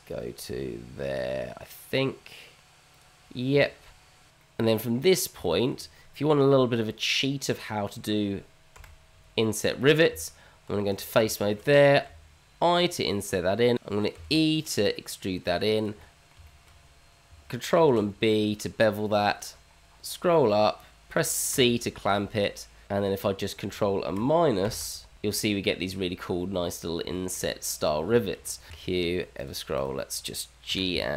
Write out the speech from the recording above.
go to there, I think. Yep. And then from this point, if you want a little bit of a cheat of how to do inset rivets, I'm going to go into face mode there, I to insert that in, I'm going to E to extrude that in, Control and B to bevel that, scroll up, press C to clamp it, and then if I just Control and minus, you'll see we get these really cool, nice little inset style rivets. Q, ever scroll, let's just G